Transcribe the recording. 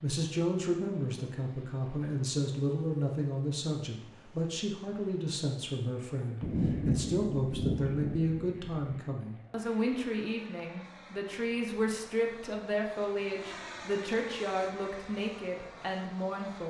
Mrs. Jones remembers the Kappa Kappa and says little or nothing on the subject, but she heartily dissents from her friend and still hopes that there may be a good time coming. It was a wintry evening. The trees were stripped of their foliage. The churchyard looked naked and mournful.